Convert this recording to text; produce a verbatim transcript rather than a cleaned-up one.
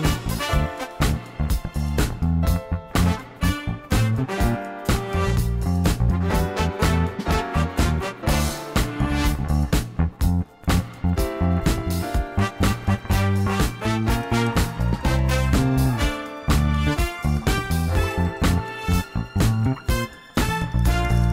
(no speech)